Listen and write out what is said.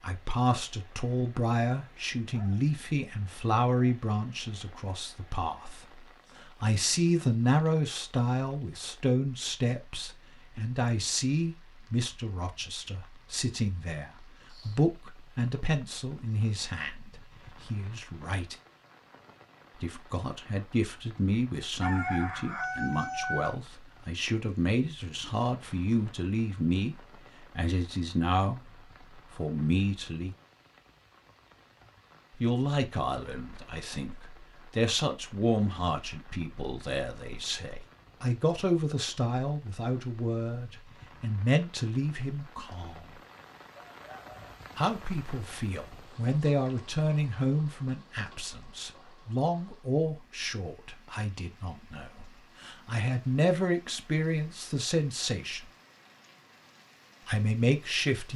I passed a tall briar shooting leafy and flowery branches across the path. I see the narrow stile with stone steps, and I see Mr. Rochester sitting there, a book and a pencil in his hand. He is writing. If God had gifted me with some beauty and much wealth, I should have made it as hard for you to leave me as it is now for me to leave. You'll like Ireland, I think. They're such warm-hearted people there, they say. I got over the stile without a word and meant to leave him calm. How people feel when they are returning home from an absence, long or short, I did not know. I had never experienced the sensation. I may make shift